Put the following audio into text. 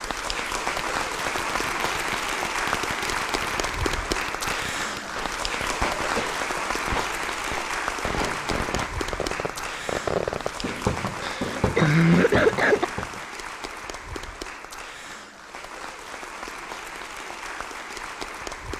(no speech)